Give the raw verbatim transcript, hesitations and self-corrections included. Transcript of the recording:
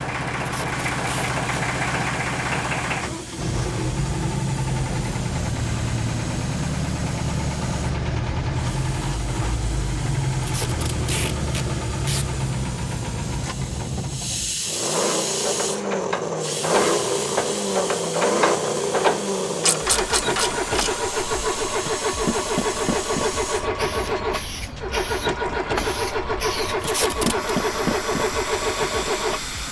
(no speech)